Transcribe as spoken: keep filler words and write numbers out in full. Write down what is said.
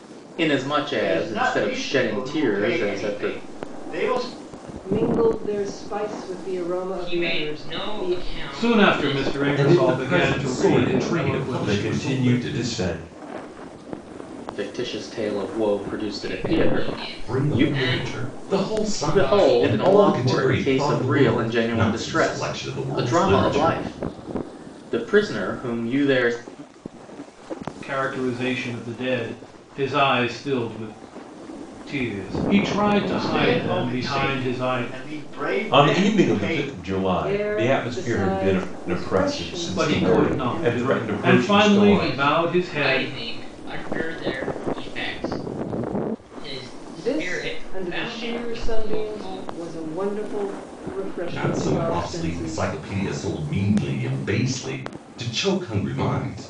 Inasmuch as, instead of shedding tears, as at the... mingled their spice with the aroma of the others. No Soon after Mister Ingersoll began to read and trade of what they continued to descend. Fictitious tale of woe produced at a theater. Bring you picture the whole side. Behold, an all-important case of real and genuine distress. The drama of life. The prisoner whom you there... Characterization of the dead. His eyes filled with tears. He tried to hide them behind his eyes. On the evening of the fifth of July, the atmosphere had been oppressive since but he could not. And, and finally, he bowed his head. I think, under their effects, his spirit, under the sheer sunbeams, was a wonderful refreshment. Not so costly encyclopedia sold meanly and basely to choke hungry minds.